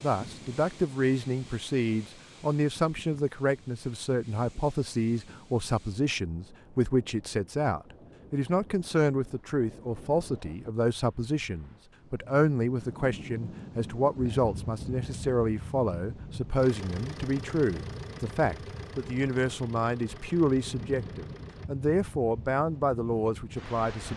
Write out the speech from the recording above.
Thus, deductive reasoning proceeds on the assumption of the correctness of certain hypotheses or suppositions with which it sets out. It is not concerned with the truth or falsity of those suppositions, but only with the question as to what results must necessarily follow supposing them to be true. The fact that the universal mind is purely subjective, and therefore bound by the laws which apply to